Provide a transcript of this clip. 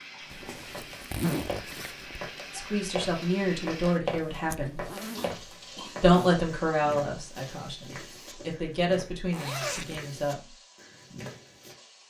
Squeezed herself nearer to the door to hear what happened. Don't let them corral us, I cautioned. If they get us between them, the game is up.